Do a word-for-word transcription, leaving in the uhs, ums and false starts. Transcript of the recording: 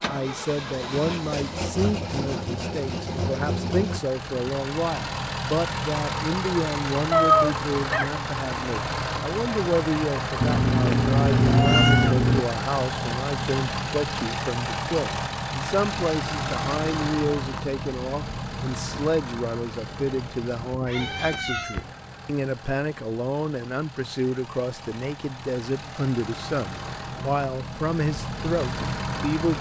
I said that one might seem to make mistakes and perhaps think so for a long while, but that in the end one would be proved not to have made them. I wonder whether you have forgotten our drive around and over to our house when I came to fetch you from the quilt. In some places the hind wheels are taken off and sledge runners are fitted to the hind axletrees. In a panic, alone and unpursued across the naked desert under the sun, while from his throat feeble